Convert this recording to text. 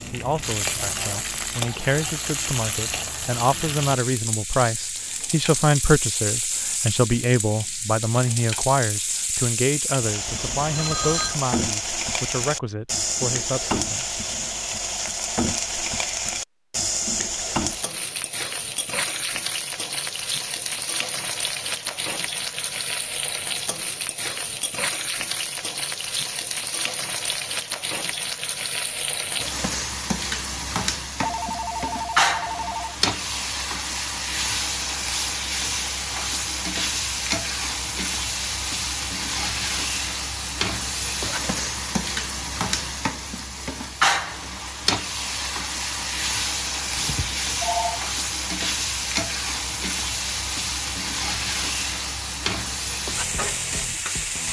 He also expects that, when he carries his goods to market and offers them at a reasonable price, he shall find purchasers, and shall be able, by the money he acquires, to engage others to supply him with those commodities which are requisite for his subsistence.